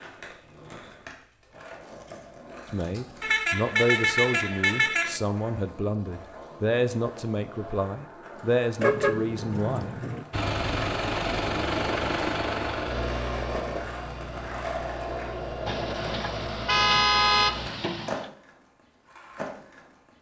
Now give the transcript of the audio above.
Maid, not though the soldier knew someone had blundered. Theirs not to make reply, theirs not to reason why.